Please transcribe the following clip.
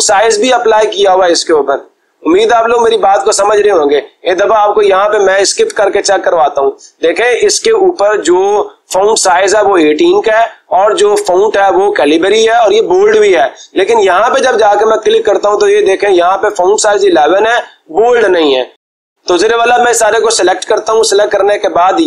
Size भी apply किया हुआ है इसके ऊपर। उम्मीद आप लोग मेरी बात को समझ रहे होंगे। एक दफा आपको यहाँ पे मैं स्किप करके चेक करवाता हूँ। देखें इसके ऊपर जो फ़ॉन्ट साइज है वो 18 का है और जो फ़ॉन्ट है वो कैलिबरी है और ये बोल्ड भी है। लेकिन यहाँ पे जब जाके मैं क्लिक करता हूँ तो ये देखें यहाँ पे फ़ॉन्ट साइज 11 है, बोल्ड नहीं है। तो ज़रा वाला मैं सारे को सिलेक्ट करता हूँ। सिलेक्ट करने के बाद